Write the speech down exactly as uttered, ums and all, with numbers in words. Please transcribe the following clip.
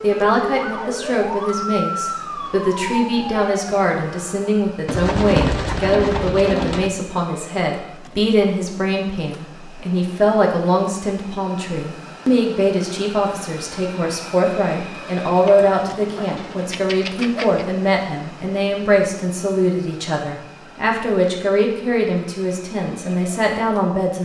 The Amalekite met the stroke with his mace, but the tree beat down his guard and, descending with its own weight, together with the weight of the mace upon his head, beat in his brain pan, and he fell like a long-stemmed palm tree. Meeg bade his chief officers take horse forthright, and all rode out to the camp, whence Gharib came forth and met him, and they embraced and saluted each other. After which Gharib carried him to his tents, and they sat down on beds